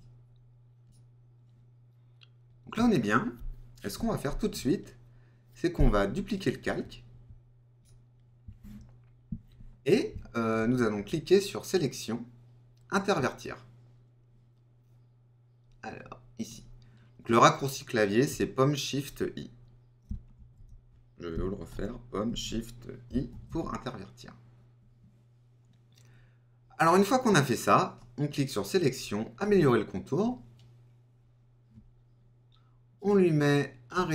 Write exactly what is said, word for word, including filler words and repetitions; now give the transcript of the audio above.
Donc là, on est bien. Et ce qu'on va faire tout de suite, c'est qu'on va dupliquer le calque. Et euh, nous allons cliquer sur Sélection, Intervertir. Alors, ici. Donc, le raccourci clavier, c'est Pomme Shift I. Je vais vous le refaire, Pomme Shift I pour intervertir. Alors, une fois qu'on a fait ça, on clique sur Sélection, Améliorer le contour. On lui met un